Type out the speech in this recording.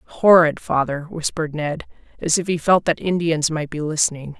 "Horrid, Father," whispered Ned, as if he felt that Indians might be listening.